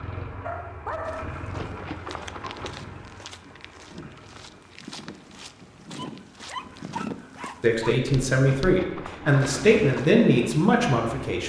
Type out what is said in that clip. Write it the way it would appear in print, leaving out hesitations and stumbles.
to 1873, and the statement then needs much modification.